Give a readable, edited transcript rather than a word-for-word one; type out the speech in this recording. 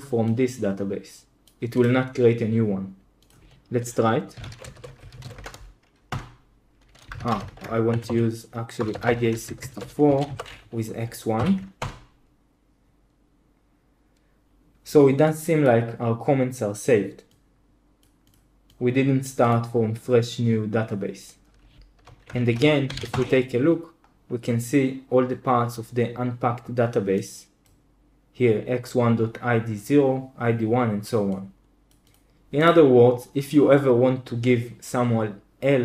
from this database. It will not create a new one. Let's try it. I want to use actually IDA64 with X1. So it does seem like our comments are saved. We didn't start from fresh new database. And again, if we take a look, we can see all the parts of the unpacked database here, x1.id0, id1, and so on. In other words, if you ever want to give someone